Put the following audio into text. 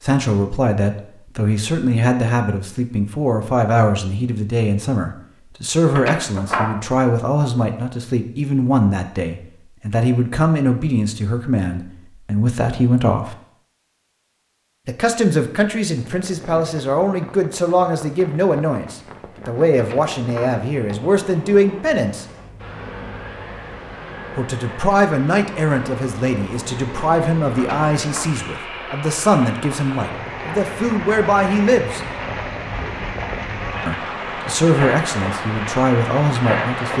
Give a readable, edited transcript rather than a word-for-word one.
Sancho replied that, though he certainly had the habit of sleeping 4 or 5 hours in the heat of the day in summer, to serve her excellence he would try with all his might not to sleep even 1 that day, and that he would come in obedience to her command, and with that he went off. The customs of countries and princes' palaces are only good so long as they give no annoyance. The way of washing they have here is worse than doing penance. For to deprive a knight-errant of his lady is to deprive him of the eyes he sees with, of the sun that gives him light, of the food whereby he lives. To serve her excellence he would try with all his might not to sleep